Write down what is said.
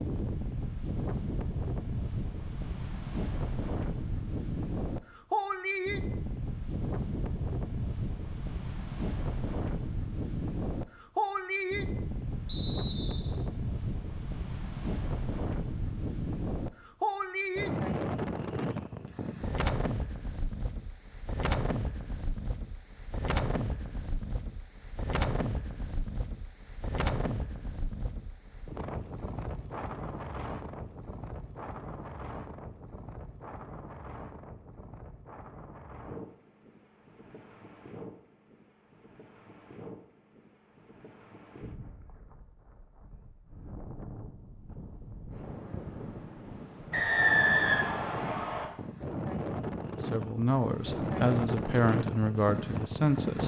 Holy several knowers, as is apparent in regard to the senses.